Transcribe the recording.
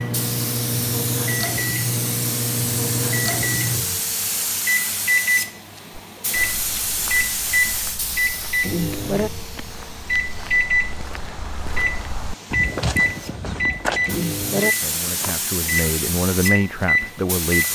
When a capture was made in one of the many traps that were laid